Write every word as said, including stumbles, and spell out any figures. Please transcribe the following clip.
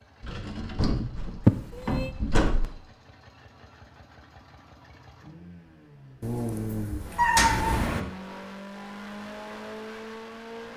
(no speech)